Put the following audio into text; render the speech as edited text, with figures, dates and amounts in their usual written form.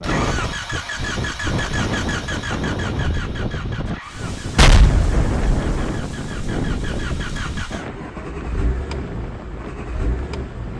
(no speech)